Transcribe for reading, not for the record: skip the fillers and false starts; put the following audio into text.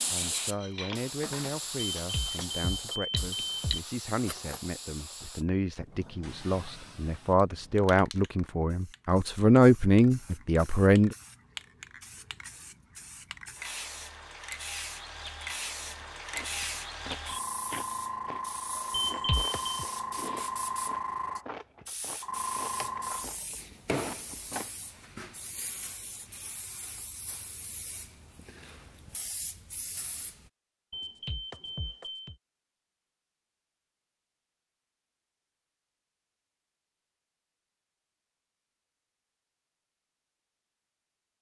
And so when Edward and Elfrida came down to breakfast, Mrs. Honeysett met them with the news that Dickie was lost and their father still out looking for him, out of an opening at the upper end.